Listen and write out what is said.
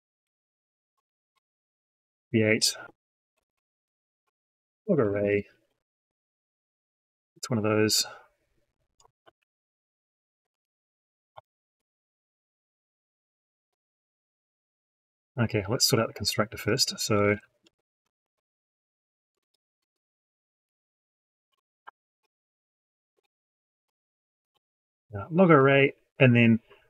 Create log array. It's one of those. Okay, let's sort out the constructor first. So log array, and then